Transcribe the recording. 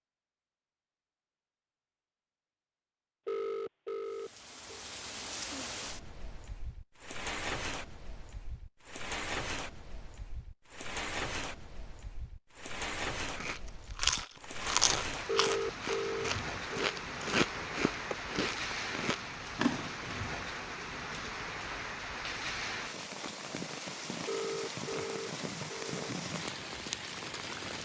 (no speech)